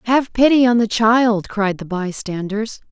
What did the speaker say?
"Have pity on the child," cried the bystanders.